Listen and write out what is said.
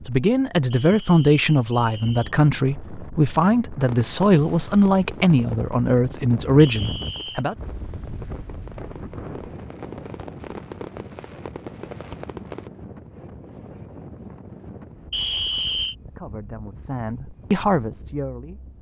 To begin at the very foundation of life in that country, we find that the soil was unlike any other on Earth in its origin. Covered them with sand. We harvest yearly.